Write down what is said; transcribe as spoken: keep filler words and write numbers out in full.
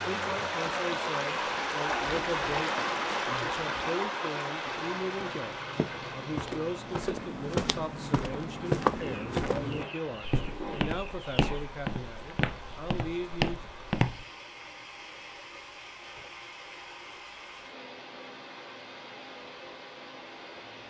three-part console set with a break which are fully formed, three moving jars, of whose grills consist of little tufts arranged in pairs along with gill arch. And now, Professor, the captain added, I'll leave you